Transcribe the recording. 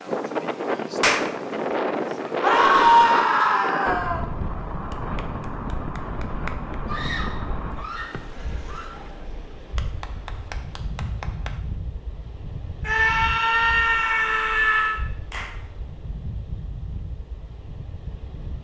(no speech)